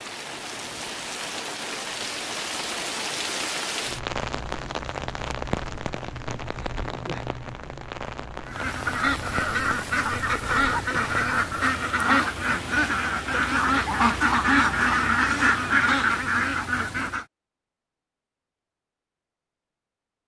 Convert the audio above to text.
(no speech)